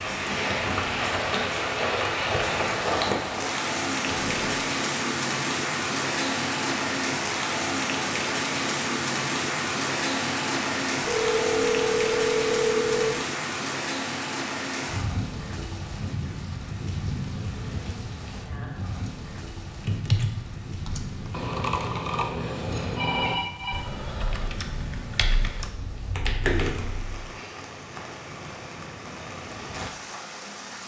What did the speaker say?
(no speech)